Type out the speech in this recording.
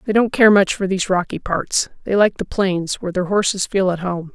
They don't care much for these rocky parts. They like the plains, where their horses feel at home.